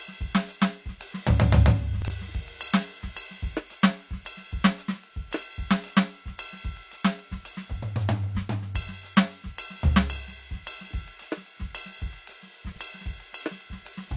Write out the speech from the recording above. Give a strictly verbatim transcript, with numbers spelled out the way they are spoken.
(no speech)